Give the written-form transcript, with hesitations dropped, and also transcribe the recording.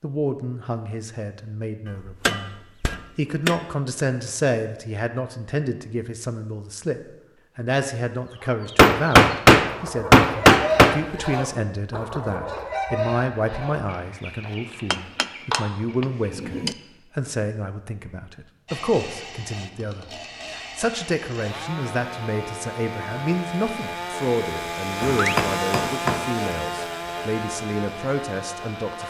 The warden hung his head and made no reply. He could not condescend to say that he had not intended to give his son-in-law the slip, and as he had not the courage to avow it, he said nothing. The feud between us ended after that in my wiping my eyes like an old fool with my new woolen waistcoat and saying I would think about it. Of course, continued the other, such a declaration as that you made to Sir Abraham means nothing. Frauded and ruined by those wicked females, Lady Selina Protest and Dr.